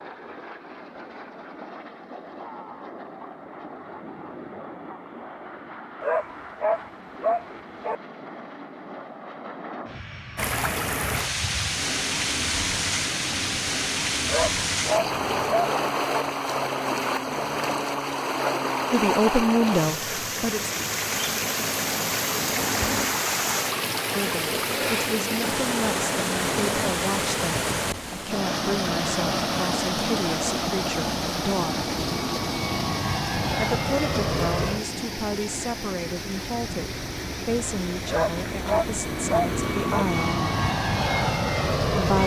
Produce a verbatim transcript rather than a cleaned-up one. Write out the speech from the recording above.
To the open window, but it's it was nothing less than my faithful watchdog. I cannot bring myself to call so hideous a creature a dog. At the foot of the throne, these two parties separated and halted, facing each other at opposite sides of the aisle.